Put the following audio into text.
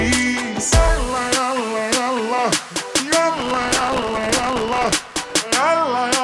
(no speech)